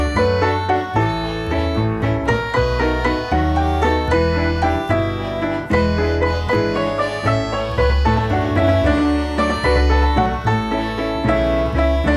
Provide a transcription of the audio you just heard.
(no speech)